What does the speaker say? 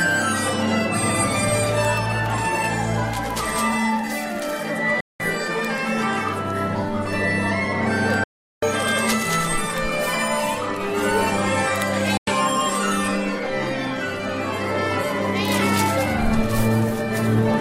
(no speech)